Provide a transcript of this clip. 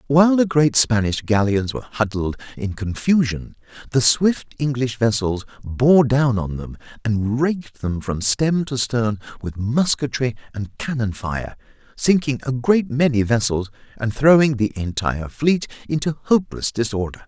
While the great Spanish galleons were huddled in confusion, the swift English vessels bore down on them and raked them from stem to stern with musketry and cannon fire, sinking a great many vessels and throwing the entire fleet into hopeless disorder.